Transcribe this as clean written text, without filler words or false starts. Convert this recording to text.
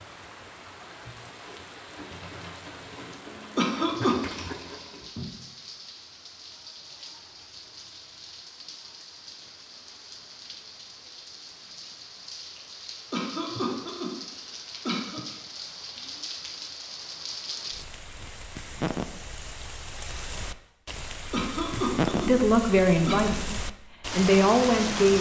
Did look very inviting, and they all went